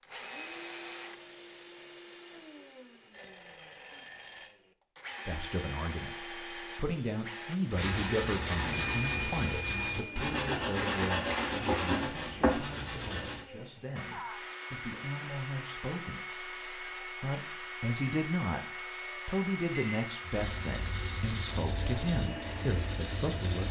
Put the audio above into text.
Best of an argument. Putting down anybody who differs from you in a final, just then, that the animal had spoken. But, as he did not, Toby did the next best thing and spoke to him.